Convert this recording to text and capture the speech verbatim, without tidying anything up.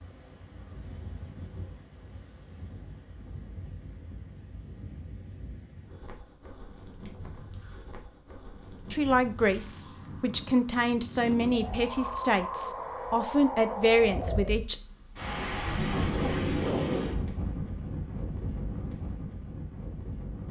country like greece, which contained so many petty states often at variance with each